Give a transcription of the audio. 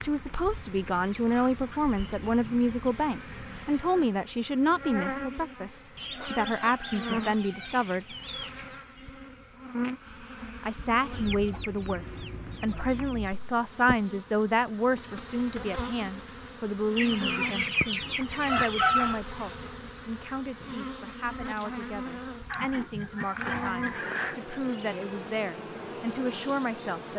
She was supposed to be gone to an early performance at one of the musical banks, and told me that she should not be missed till breakfast, that her absence must then be discovered. I sat and waited for the worst, and presently I saw signs as though that worst were soon to be at hand, for the balloon had begun to sink. Sometimes I would feel my pulse, and count its beats for half an hour together, anything to mark the time, to prove that it was there, and to assure myself that